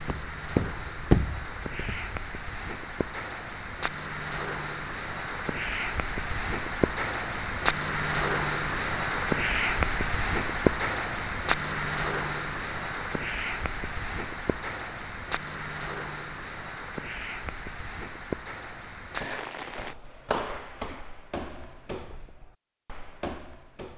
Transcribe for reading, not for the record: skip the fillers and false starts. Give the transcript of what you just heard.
(no speech)